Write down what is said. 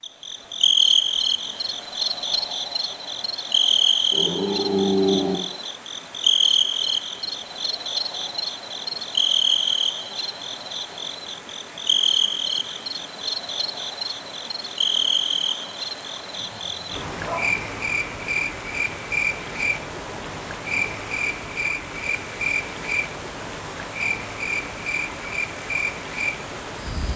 (no speech)